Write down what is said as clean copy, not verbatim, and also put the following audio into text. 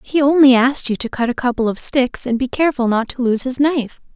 He only asked you to cut a couple of sticks and be careful not to lose his knife.